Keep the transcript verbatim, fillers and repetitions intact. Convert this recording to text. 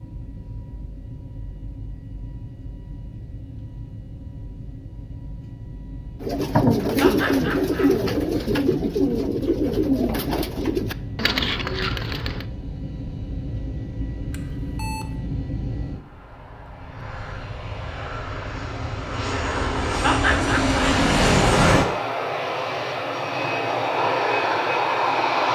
(no speech)